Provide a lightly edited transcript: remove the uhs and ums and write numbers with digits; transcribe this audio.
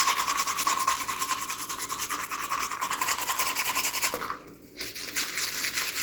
(no speech)